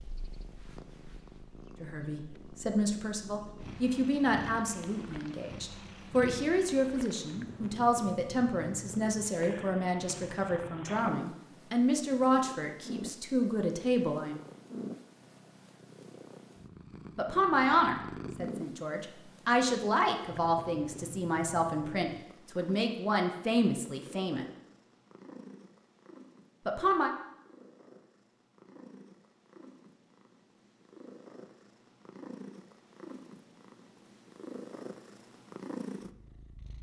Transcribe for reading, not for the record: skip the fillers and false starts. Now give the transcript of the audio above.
Mr. Hervey, said Mr. Percival, if you be not absolutely engaged. For here is your physician, who tells me that temperance is necessary for a man just recovered from drowning, and Mr. Rochfort keeps too good a table, But upon my honor, said St. George, I should like, of all things, to see myself in print. 'Twould make one famously famous. But upon my...